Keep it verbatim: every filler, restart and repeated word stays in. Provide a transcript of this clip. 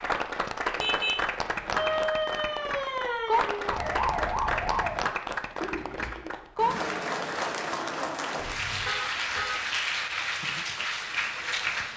Go.